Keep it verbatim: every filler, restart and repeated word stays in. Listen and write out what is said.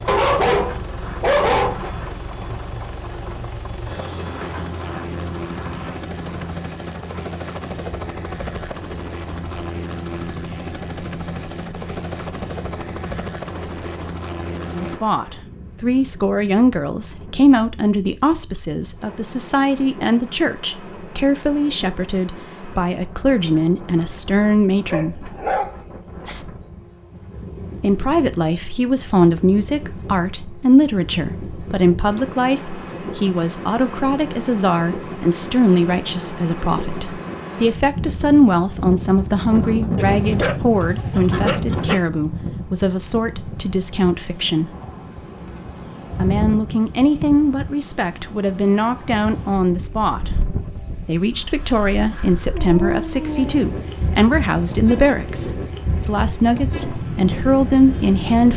Spot. Three score young girls came out under the auspices of the society and the church, carefully shepherded by a clergyman and a stern matron. In private life, he was fond of music, art, and literature, but in public life, he was autocratic as a czar and sternly righteous as a prophet. The effect of sudden wealth on some of the hungry, ragged horde who infested Caribou was of a sort to discount fiction. A man looking anything but respect would have been knocked down on the spot. They reached Victoria in September of sixty-two and were housed in the barracks. Glass nuggets and hurled them in hand